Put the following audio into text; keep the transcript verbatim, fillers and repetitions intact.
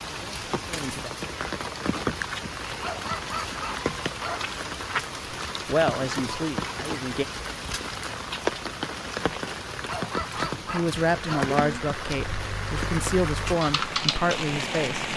Well, as you sleep, I even get... He was wrapped in a large rough cape, which concealed his form and partly his face.